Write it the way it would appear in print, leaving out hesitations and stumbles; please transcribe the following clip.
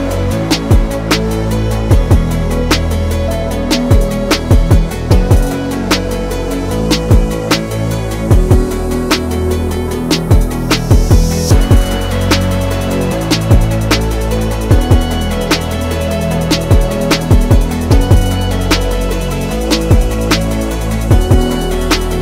(no speech)